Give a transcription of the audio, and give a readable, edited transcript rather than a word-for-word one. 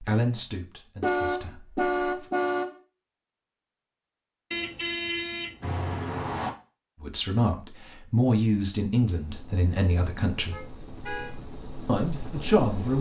Ellen stooped and kissed her. Woods remarked, more used in England than in any other country. "A charm for